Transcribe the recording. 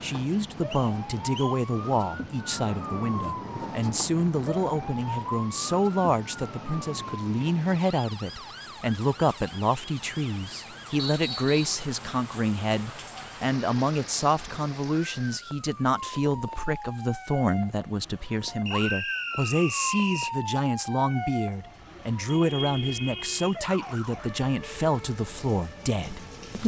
She used the bone to dig away the wall each side of the window, and soon the little opening had grown so large that the princess could lean her head out of it and look up at lofty trees. He let it grace his conquering head, and among its soft convolutions he did not feel the prick of the thorn that was to pierce him later. José seized the giant's long beard and drew it around his neck so tightly that the giant fell to the floor dead.